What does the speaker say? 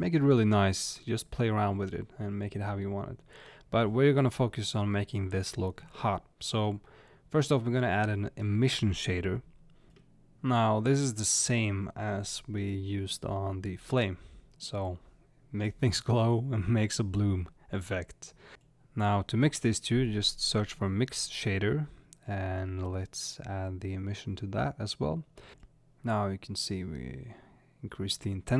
make it really nice. Just play around with it and make it how you want it. But we're going to focus on making this look hot. So first off, we're going to add an emission shader. Now this is the same as we used on the flame. So make things glow and makes a bloom effect. Now to mix these two, just search for mix shader and let's add the emission to that as well. Now you can see we increase the intensity